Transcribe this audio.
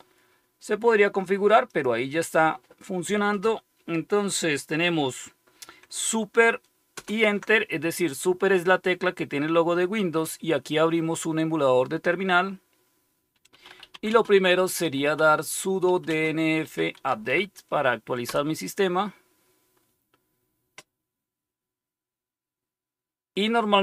se podría configurar, pero ahí ya está funcionando. Entonces tenemos Super y Enter, es decir, Super es la tecla que tiene el logo de Windows, y aquí abrimos un emulador de terminal. Y lo primero sería dar sudo dnf update para actualizar mi sistema. Y normalmente